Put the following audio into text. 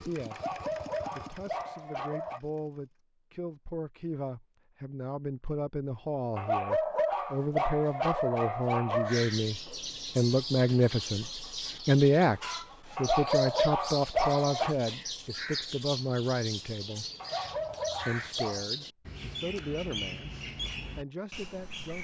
P.S. The tusks of the great bull that killed poor Kiva have now been put up in the hall here, over the pair of buffalo horns you gave me, and look magnificent. And the axe, with which I chopped off Twala's head, is fixed above my writing table. And stared. So did the other man. And just at that juncture,